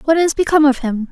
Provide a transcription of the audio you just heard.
What has become of him?